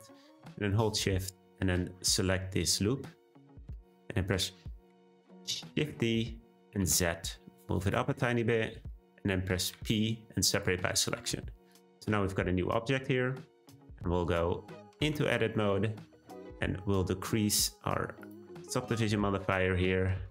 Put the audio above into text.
and then hold Shift and then select this loop and then press Shift D and Z, move it up a tiny bit, and then press P and separate by selection. So now we've got a new object here, and we'll go into edit mode and we'll decrease our subdivision modifier here